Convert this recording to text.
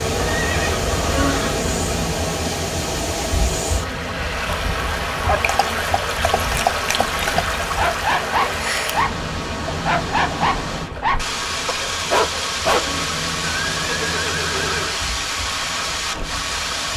(no speech)